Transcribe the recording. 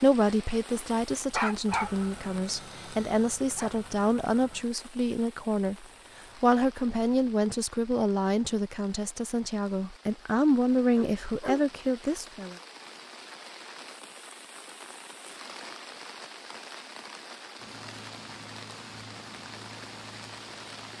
Nobody paid the slightest attention to the newcomers, and Annesley settled down unobtrusively in a corner, while her companion went to scribble a line to the Countess de Santiago. "And I'm wondering if whoever killed this fella..."